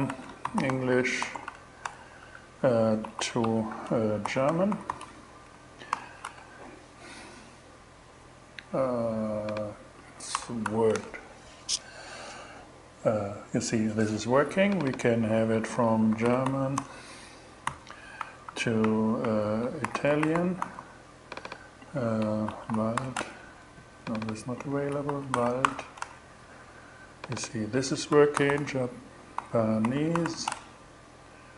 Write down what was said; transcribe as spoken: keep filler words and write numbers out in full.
English uh, to uh, German. Uh, it's Word. Uh, you see, this is working. We can have it from German to uh, Italian. Uh, Wald. No, that's not available. Wald. You see, this is working. Japanese.